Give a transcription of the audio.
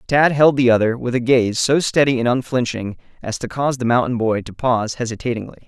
Tad held the other with a gaze so steady and unflinching as to cause the mountain boy to pause hesitatingly.